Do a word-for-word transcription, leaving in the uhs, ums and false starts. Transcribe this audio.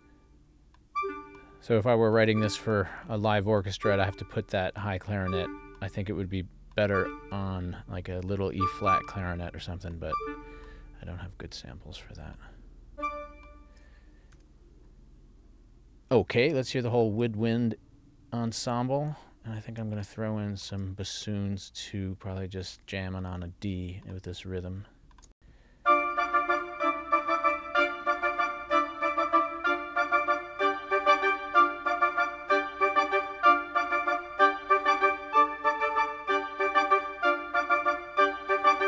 So if I were writing this for a live orchestra, I'd have to put that high clarinet. I think it would be better on like a little E-flat clarinet or something, but I don't have good samples for that. Okay, let's hear the whole woodwind ensemble. And I think I'm going to throw in some bassoons too, probably just jamming on a D with this rhythm.